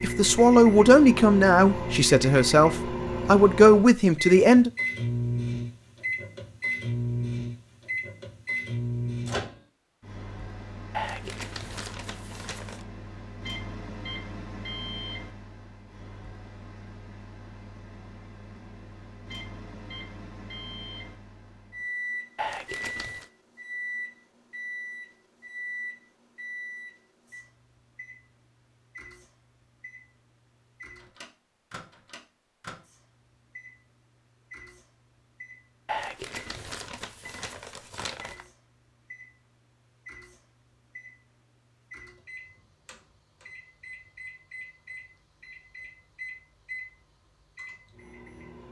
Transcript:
"If the swallow would only come now," she said to herself, "I would go with him to the end."